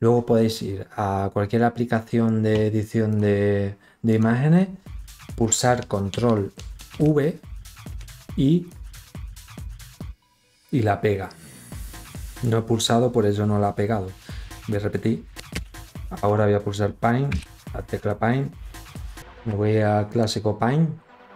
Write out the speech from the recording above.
Luego podéis ir a cualquier aplicación de edición de imágenes, pulsar Control V y la pega. No he pulsado, por eso no la ha pegado. Voy a repetir. Ahora voy a pulsar Paint, la tecla Paint. Me voy a clásico Paint.